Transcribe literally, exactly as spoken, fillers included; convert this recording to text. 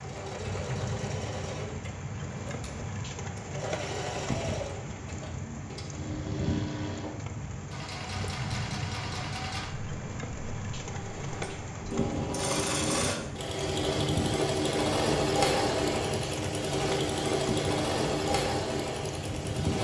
(no speech)